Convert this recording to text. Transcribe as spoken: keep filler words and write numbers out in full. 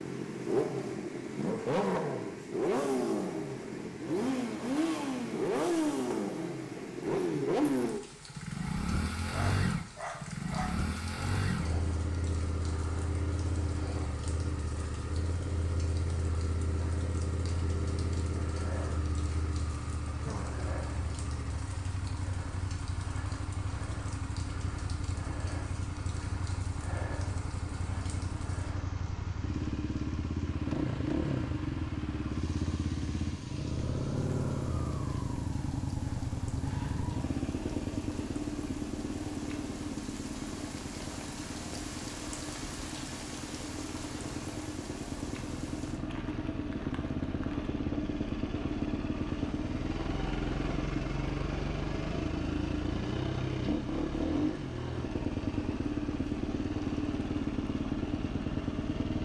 (no speech)